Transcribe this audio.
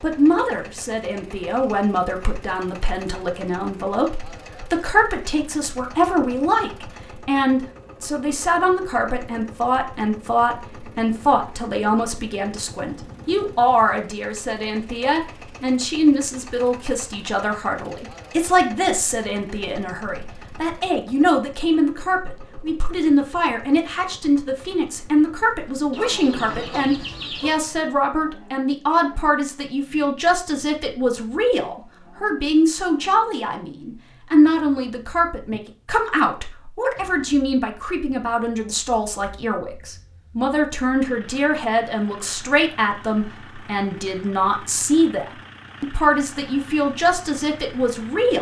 "But Mother," said Anthea, when Mother put down the pen to lick an envelope, "the carpet takes us wherever we like." And so they sat on the carpet and thought and thought and thought till they almost began to squint. "You are a dear," said Anthea, and she and Mrs. Biddle kissed each other heartily. "It's like this," said Anthea in a hurry. "That egg, that came in the carpet. We put it in the fire, and it hatched into the phoenix, and the carpet was a wishing carpet, and—" "Yes," said Robert, "and the odd part is that you feel just as if it was real. Her being so jolly, I mean. And not only the carpet making—" "Come out! Whatever do you mean by creeping about under the stalls like earwigs?" Mother turned her dear head and looked straight at them and did not see them. "The part is that you feel just as if it was real."